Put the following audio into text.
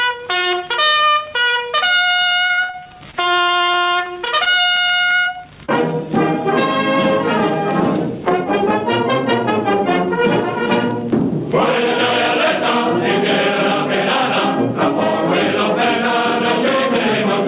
(no speech)